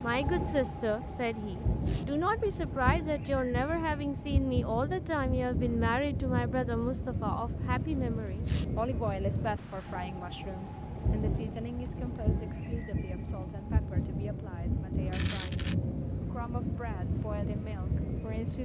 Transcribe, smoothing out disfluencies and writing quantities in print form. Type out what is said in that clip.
"My good sister," said he, "do not be surprised at your never having seen me all the time you have been married to my brother Mustapha of happy memory. Olive oil is best for frying mushrooms, and the seasoning is composed exclusively of salt and pepper to be applied when they are frying. A crumb of bread boiled in milk, or in